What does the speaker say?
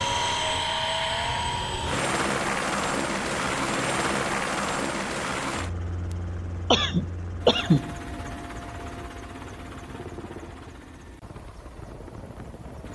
(no speech)